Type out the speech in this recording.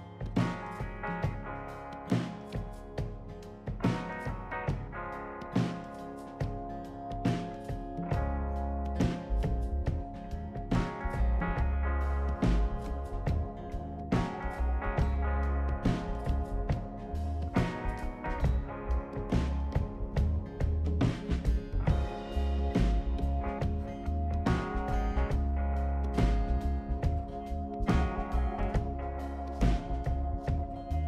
(no speech)